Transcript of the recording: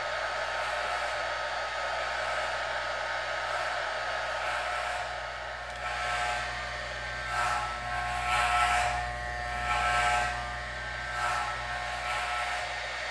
(no speech)